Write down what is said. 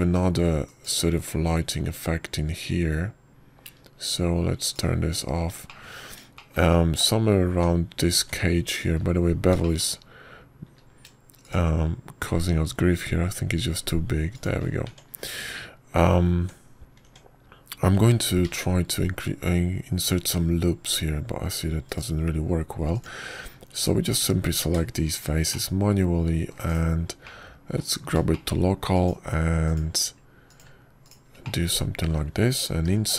another sort of lighting effect in here. So let's turn this off. Somewhere around this cage here. By the way, Bevel is causing us grief here. I think it's just too big. There we go. I'm going to try to insert some loops here, but I see that doesn't really work well. So we just simply select these faces manually, and let's grab it to local and do something like this and insert.